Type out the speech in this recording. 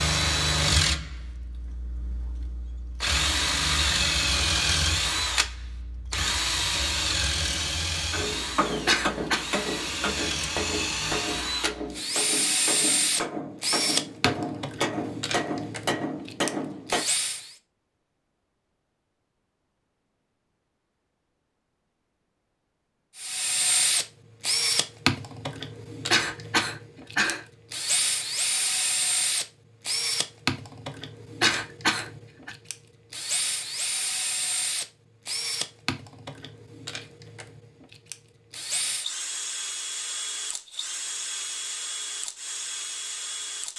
(no speech)